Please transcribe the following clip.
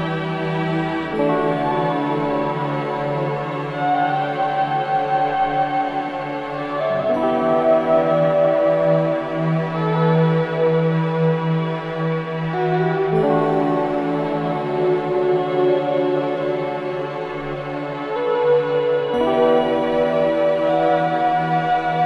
(no speech)